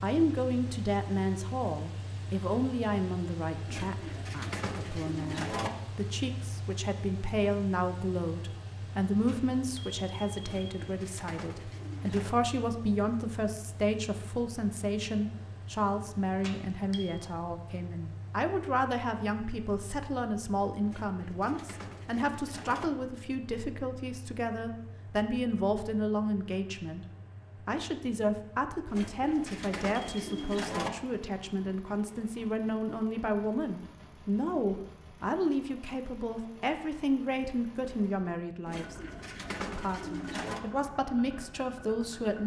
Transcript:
I am going to Dead Man's Hall. If only I am on the right track, answered the poor man. The cheeks, which had been pale, now glowed, and the movements, which had hesitated, were decided. And before she was beyond the first stage of full sensation, Charles, Mary, and Henrietta all came in. I would rather have young people settle on a small income at once and have to struggle with a few difficulties together than be involved in a long engagement. I should deserve utter contempt if I dared to suppose that true attachment and constancy were known only by women. No, I believe you capable of everything great and good in your married lives. Parton. It was but a mixture of those who had